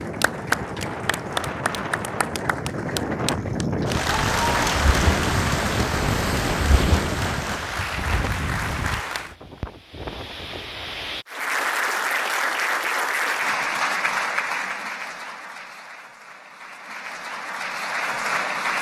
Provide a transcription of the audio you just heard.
(no speech)